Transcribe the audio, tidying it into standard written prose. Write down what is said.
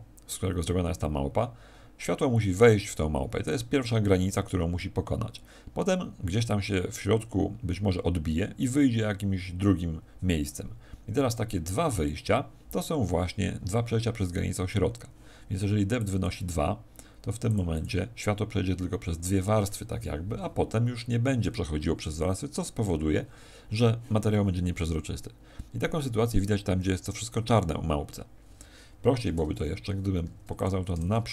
z którego zrobiona jest ta małpa, światło musi wejść w tę małpę i to jest pierwsza granica, którą musi pokonać. Potem gdzieś tam się w środku być może odbije i wyjdzie jakimś drugim miejscem. I teraz takie dwa wyjścia to są właśnie dwa przejścia przez granicę ośrodka. Więc jeżeli depth wynosi 2, to w tym momencie światło przejdzie tylko przez dwie warstwy tak jakby, a potem już nie będzie przechodziło przez warstwy, co spowoduje, że materiał będzie nieprzezroczysty. I taką sytuację widać tam, gdzie jest to wszystko czarne u małpce. Prościej byłoby to jeszcze, gdybym pokazał to na przykład